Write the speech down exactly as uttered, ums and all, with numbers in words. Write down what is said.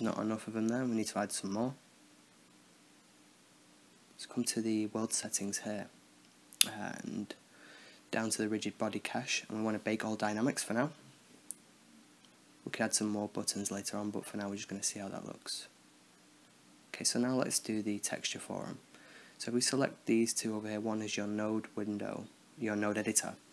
Not enough of them there, we need to add some more. Let's come to the world settings here, and down to the rigid body cache, and we want to bake all dynamics for now. We can add some more buttons later on, but for now we're just going to see how that looks. Okay, so now let's do the texture for them. So if we select these two over here, one is your node window, your node editor,